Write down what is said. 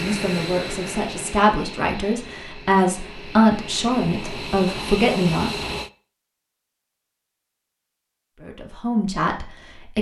from the works of such established writers as Aunt Charlotte of Forget-Me-Not, of Home Chat,